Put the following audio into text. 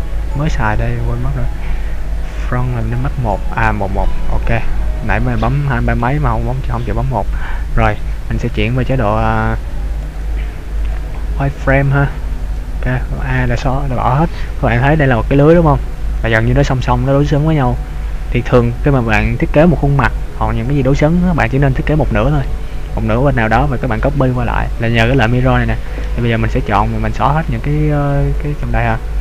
mới xài đây quên mất rồi. Front là đến mắt 1, 11, ok. Nãy mình bấm 23 mấy mà không chịu bấm 1. Rồi mình sẽ chuyển về chế độ wireframe ha. Ok, đã bỏ hết. Các bạn thấy đây là một cái lưới đúng không, và gần như nó song song, nó đối xứng với nhau. Thì thường khi mà bạn thiết kế một khuôn mặt hoặc những cái gì đối xứng, các bạn chỉ nên thiết kế một nửa thôi, một nửa bên nào đó, và các bạn copy qua lại là nhờ cái loại mirror này nè. Thì bây giờ mình sẽ chọn, mình xóa hết những cái trong đây ha.